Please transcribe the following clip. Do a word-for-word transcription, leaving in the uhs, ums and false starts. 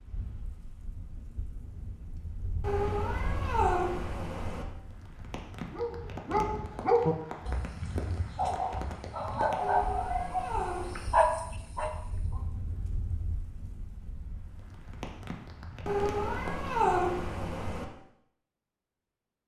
(no speech)